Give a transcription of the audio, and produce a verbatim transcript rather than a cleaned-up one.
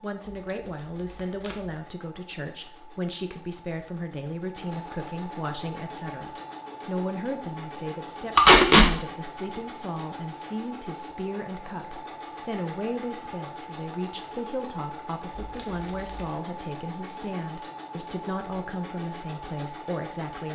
Once in a great while, Lucinda was allowed to go to church when she could be spared from her daily routine of cooking, washing, et cetera. No one heard them as David stepped to the side of the sleeping Saul and seized his spear and cup. Then away they sped till they reached the hilltop opposite the one where Saul had taken his stand. Which did not all come from the same place or exactly